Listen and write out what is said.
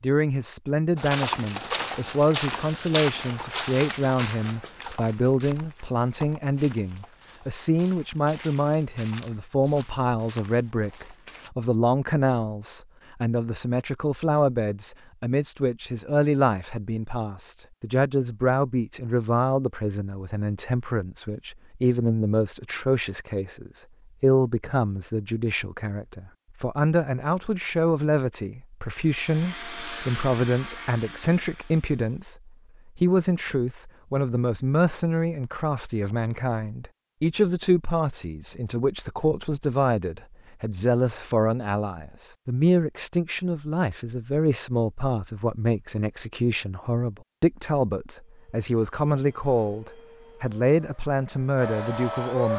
during his splendid banishment, it was his consolation to create round him, by building, planting, and digging, a scene which might remind him of the formal piles of red brick, of the long canals, and of the symmetrical flower beds amidst which his early life had been passed. The judges browbeat and reviled the prisoner with an intemperance which, even in the most atrocious cases, ill becomes the judicial character. For under an outward show of levity, profusion, improvidence, and eccentric impudence, he was in truth one of the most mercenary and crafty of mankind. Each of the two parties into which the court was divided had zealous foreign allies. The mere extinction of life is a very small part of what makes an execution horrible. Dick Talbot, as he was commonly called, had laid a plan to murder the Duke of Ormond.